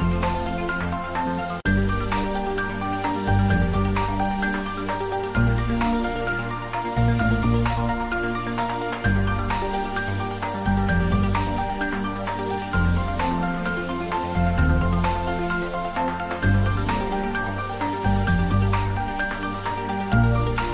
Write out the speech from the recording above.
(no speech)